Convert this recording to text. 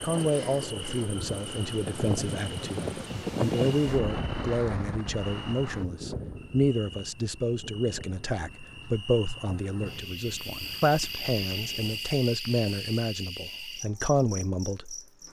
Conway also threw himself into a defensive attitude, and there we were, glaring at each other, motionless, neither of us disposed to risk an attack, but both on the alert to resist one. Clasped hands in the tamest manner imaginable, and Conway mumbled,